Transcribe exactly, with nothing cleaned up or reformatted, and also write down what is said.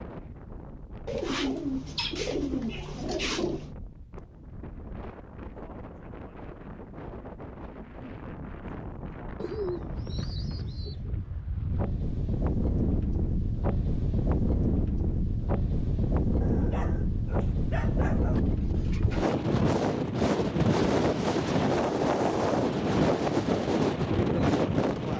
(no speech)